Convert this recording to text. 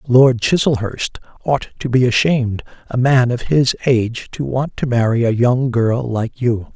Lord Chislehurst ought to be ashamed, a man of his age, to want to marry a young girl like you."